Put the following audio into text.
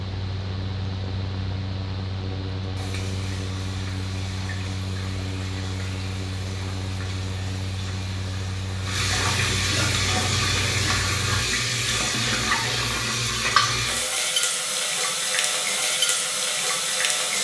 (no speech)